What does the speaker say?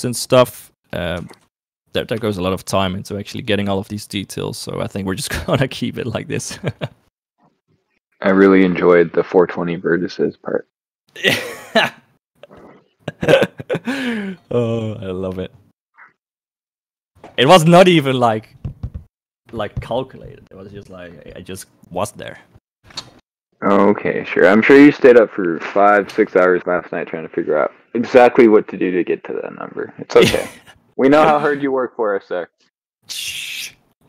and stuff. There goes a lot of time into actually getting all of these details, so I think we're just gonna keep it like this. I really enjoyed the 420 vertices part. Oh, I love it. It was not even like calculated. It was just like I just was there. Okay, sure. I'm sure you stayed up for 5-6 hours last night trying to figure out exactly what to do to get to that number. It's okay. We know how hard you work for us, sir.